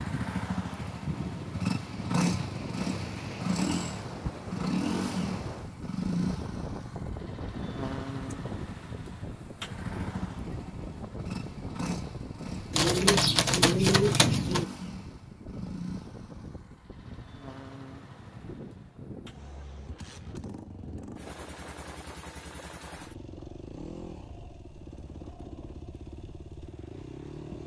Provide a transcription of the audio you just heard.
(no speech)